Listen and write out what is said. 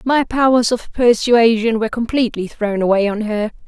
My powers of persuasion were completely thrown away on her.